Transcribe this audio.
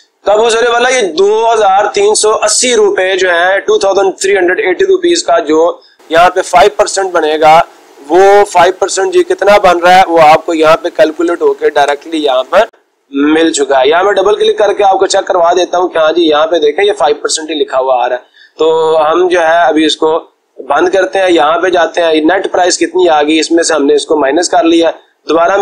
तो अबू ज़र वाला ये 2380 रुपए जो है 2380 रुपीज का जो यहाँ पे 5% बनेगा, वो 5% जी कितना बन रहा है वो आपको यहाँ पे कैलकुलेट होकर डायरेक्टली यहाँ पर मिल चुका है। यहाँ मैं डबल क्लिक करके आपको चेक करवा देता हूँ कि हाँ जी यहाँ पे देखें ये 5% ही लिखा हुआ आ रहा है। तो हम जो है अभी इसको बंद करते हैं, यहाँ पे जाते हैं, नेट प्राइस कितनी आ गई इसमें से हमने इसको माइनस कर लिया। दोबारा